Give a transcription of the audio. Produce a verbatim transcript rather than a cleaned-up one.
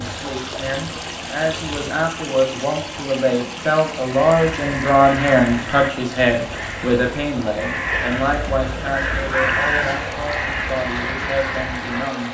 and, as he was afterwards wont to relate, felt a large and broad hand touch his head where the pain lay, and likewise pass over all that part of his body which had been benumbed.